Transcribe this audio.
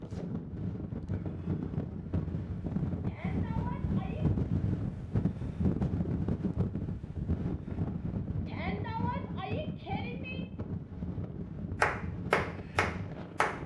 $10? Are you kidding me?